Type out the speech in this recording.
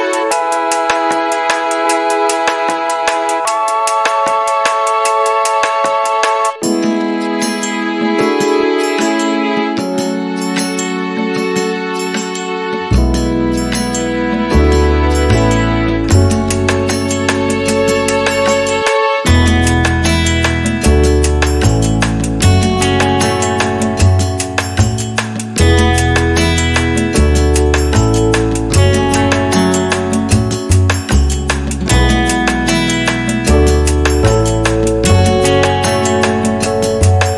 (no speech)